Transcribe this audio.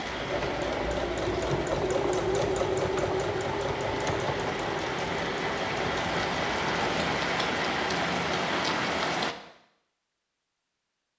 (no speech)